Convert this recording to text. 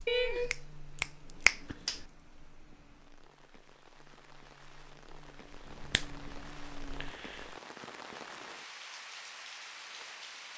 (no speech)